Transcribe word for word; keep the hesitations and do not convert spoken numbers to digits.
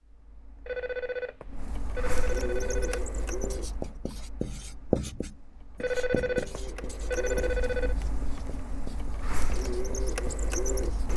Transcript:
(no speech)